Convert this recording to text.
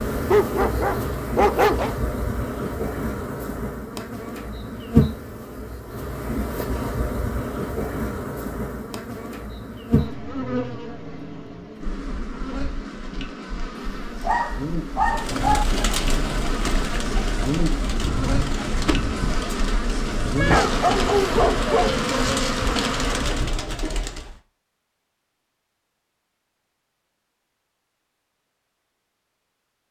(no speech)